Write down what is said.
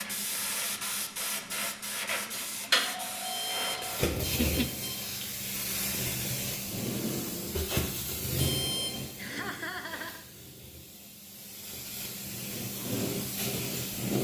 (no speech)